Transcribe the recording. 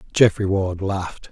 Geoffrey Ward laughed.